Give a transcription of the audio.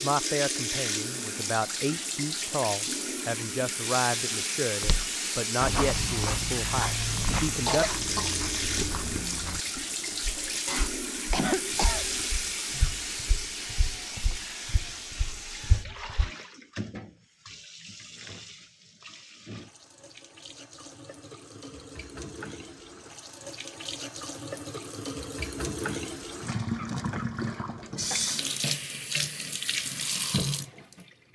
My fair companion was about 8 feet tall, having just arrived at maturity, but not yet to her full height. She conducted me.